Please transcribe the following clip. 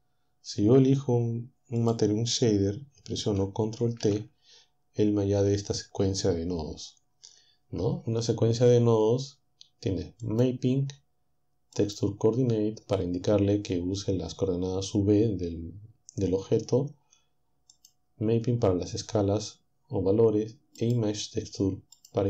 Si yo elijo un shader y presiono Control T, él me añade esta secuencia de nodos, ¿no? Una secuencia de nodos tiene mapping, texture coordinate para indicarle que use las coordenadas UV del objeto, mapping para las escalas o valores e image texture para